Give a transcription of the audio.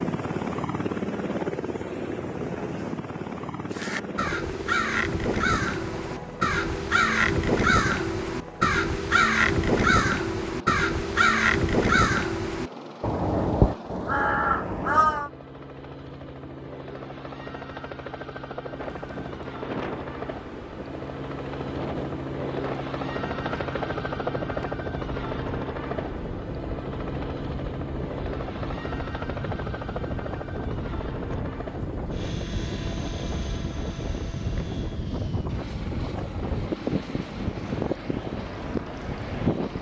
(no speech)